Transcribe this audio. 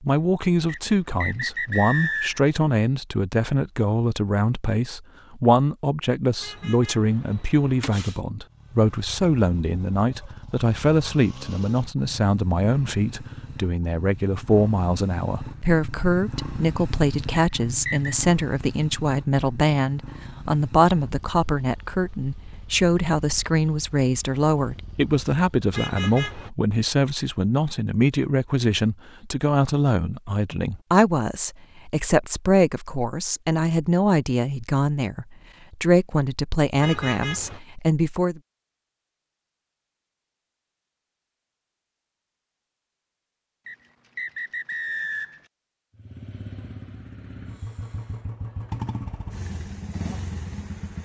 My walking is of two kinds. One, straight on end to a definite goal at a round pace. One, objectless, loitering and purely vagabond. The road was so lonely in the night that I fell asleep to the monotonous sound of my own feet doing their regular 4 miles an hour. A pair of curved, nickel-plated catches in the center of the inch-wide metal band on the bottom of the copper net curtain showed how the screen was raised or lowered. It was the habit of the animal, when his services were not in immediate requisition, to go out alone, idling. I was, except Sprague, of course, and I had no idea he'd gone there. Drake wanted to play anagrams, and before the